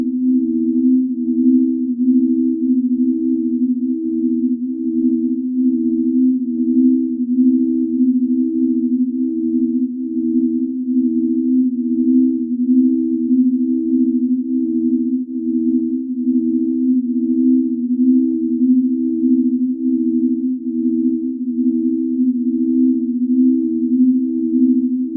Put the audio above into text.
(no speech)